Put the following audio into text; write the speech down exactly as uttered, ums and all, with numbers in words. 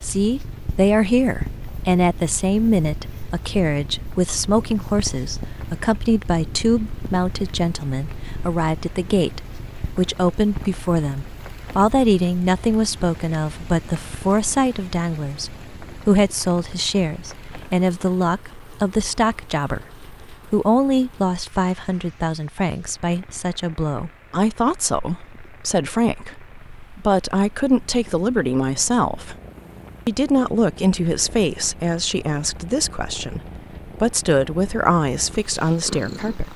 See, they are here. And at the same minute, a carriage with smoking horses, accompanied by two mounted gentlemen, arrived at the gate, which opened before them. All that evening nothing was spoken of but the foresight of Danglars, who had sold his shares, and of the luck of the stock jobber, who only lost five hundred thousand francs by such a blow. "I thought so," said Frank, "but I couldn't take the liberty myself." She did not look into his face as she asked this question, but stood with her eyes fixed on the stair carpet.